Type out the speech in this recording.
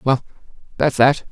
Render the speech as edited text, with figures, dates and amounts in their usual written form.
Well, that's that.